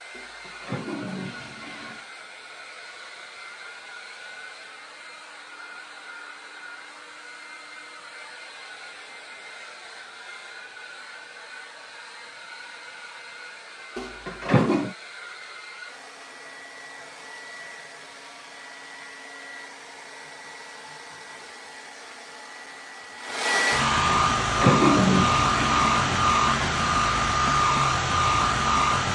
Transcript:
(no speech)